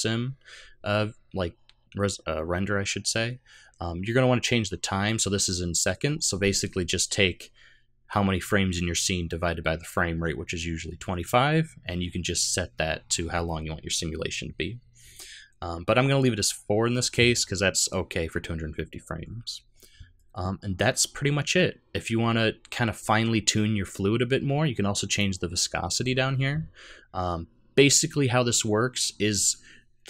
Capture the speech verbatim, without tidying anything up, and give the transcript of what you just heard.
sim uh, like res uh, render, I should say, um, you're going to want to change the time. So this is in seconds. So basically just take how many frames in your scene divided by the frame rate, which is usually twenty-five, and you can just set that to how long you want your simulation to be. Um, but I'm going to leave it as four in this case because that's okay for two hundred fifty frames. Um, and that's pretty much it. If you want to kind of finely tune your fluid a bit more, you can also change the viscosity down here. Um, basically how this works is